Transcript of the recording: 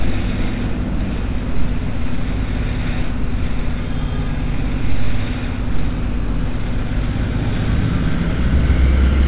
(no speech)